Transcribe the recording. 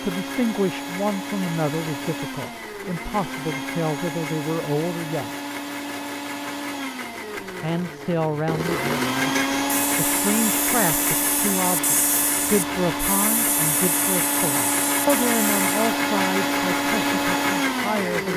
To distinguish one from another was difficult, impossible to tell whether they were old or young. Hands sail round the area. A strange craft with two objects, good for a pond and good for a storm. Other and on all sides by precipices higher than